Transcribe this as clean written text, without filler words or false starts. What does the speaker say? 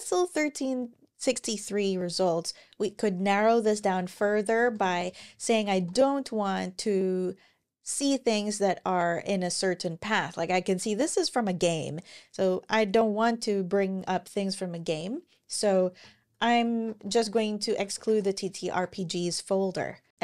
still 1363 results. We could narrow this down further by saying I don't want to see things that are in a certain path. Like I can see this is from a game, so I don't want to bring up things from a game. So I'm just going to exclude the TTRPGs folder.